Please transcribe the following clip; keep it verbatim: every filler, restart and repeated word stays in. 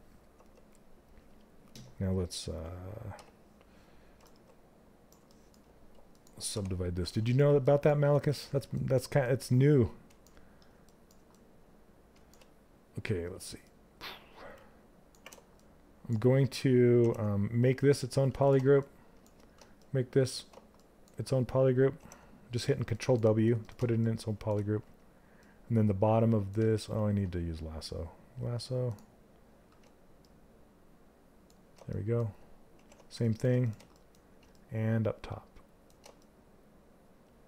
Now let's uh, subdivide this. Did you know about that, Malicus? That's that's kind of, it's new. Okay, let's see. I'm going to um, make this its own polygroup. Make this its own polygroup. Just hitting Control W to put it in its own polygroup. And then the bottom of this, oh, I need to use lasso. Lasso. There we go. Same thing. And up top.